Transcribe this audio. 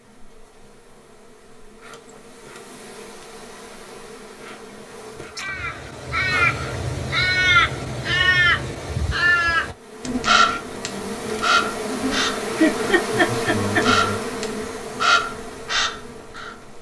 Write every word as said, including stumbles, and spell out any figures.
(no speech)